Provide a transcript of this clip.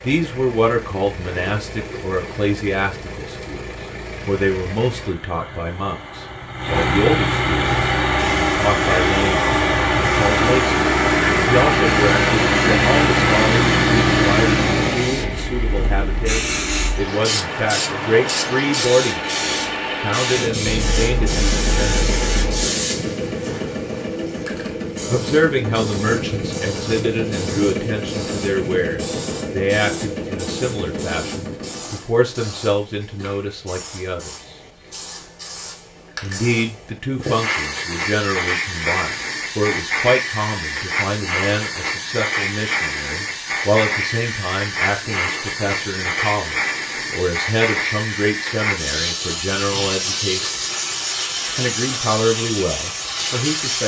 These were what are called monastic or ecclesiastical schools, for they were mostly taught by monks, while the older schools, taught by laymen, were called lay schools. He also directed that all the scholars should be provided with food and suitable habitation. It was, in fact, a great free boarding school, founded and maintained at the expense. Observing how the merchants exhibited and drew attention to their wares, they acted in a similar fashion to force themselves into notice like the others. Indeed, the two functions were generally combined, for it was quite common to find a man a successful missionary, while at the same time acting as professor in a college, or as head of some great seminary for general education, and agreed tolerably well, for he suspected